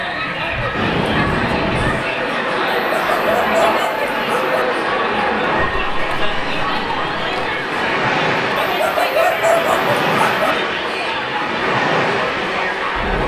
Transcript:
(no speech)